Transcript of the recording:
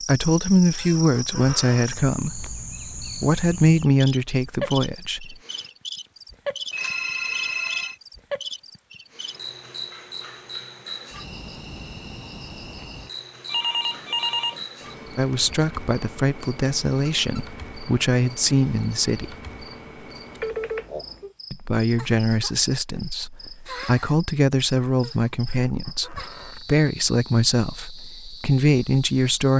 I told him in a few words whence I had come, what had made me undertake the voyage. I was struck by the frightful desolation which I had seen in the city. By your generous assistance, I called together several of my companions, berries like myself, conveyed into your storehouse